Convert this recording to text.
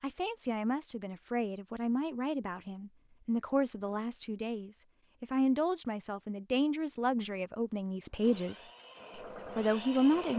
I fancy I must have been afraid of what I might write about him, in the course of the last 2 days, if I indulged myself in the dangerous luxury of opening these pages. For though he will not